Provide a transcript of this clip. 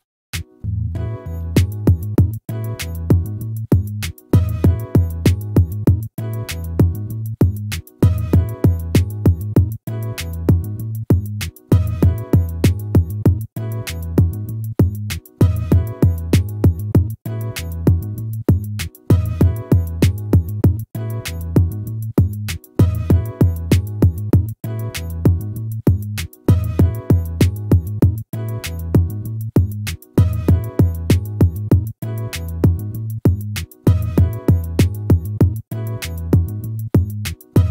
(no speech)